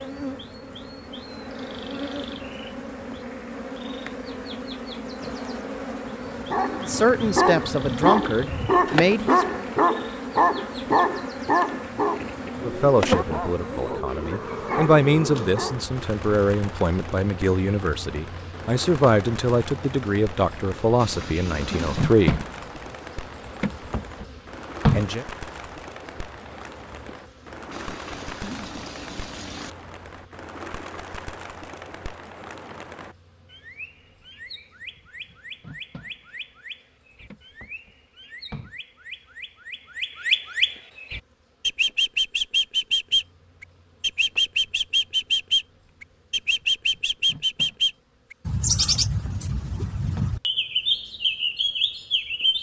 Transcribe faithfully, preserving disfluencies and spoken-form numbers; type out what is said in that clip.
Certain steps of a drunkard made his of fellowship in political economy, and by means of this and some temporary employment by McGill University, I survived until I took the degree of Doctor of Philosophy in nineteen oh three. And Je-